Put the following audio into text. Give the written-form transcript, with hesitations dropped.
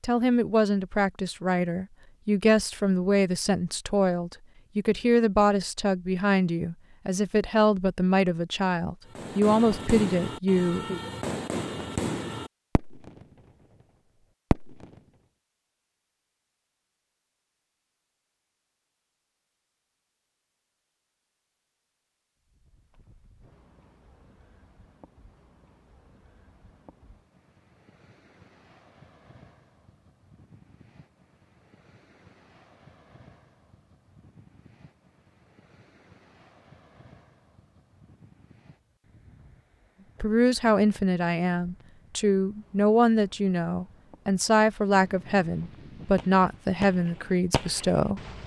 Tell him it wasn't a practiced writer. You guessed from the way the sentence toiled. You could hear the bodice tug behind you, as if it held but the might of a child. You almost pitied it, you... Peruse how infinite I am, to no one that you know, and sigh for lack of heaven, but not the heaven the creeds bestow.